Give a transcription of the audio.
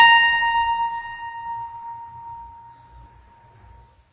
(no speech)